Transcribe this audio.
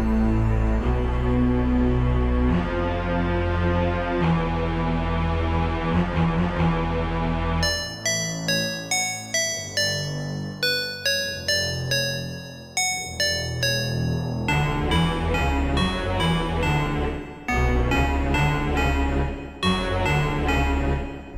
(no speech)